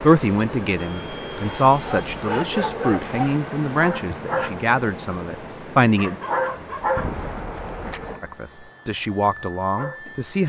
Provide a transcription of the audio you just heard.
Dorothy went to get him, and saw such delicious fruit hanging from the branches that she gathered some of it, finding it breakfast. As she walked along, to see